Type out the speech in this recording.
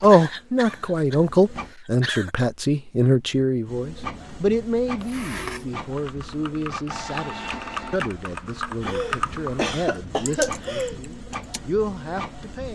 Oh, not quite, Uncle, answered Patsy in her cheery voice. But it may be before Vesuvius is satisfied. Shuddered at this gloomy picture and added, "Listen, you'll have to pay."